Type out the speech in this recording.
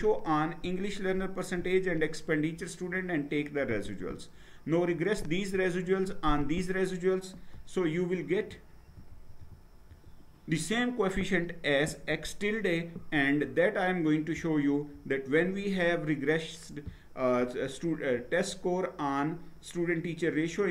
on English learner percentage and expenditure student and take the residuals. Now regress these residuals on these residuals, so you will get the same coefficient as x tilde, and that I am going to show you that when we have regressed test score on student teacher ratio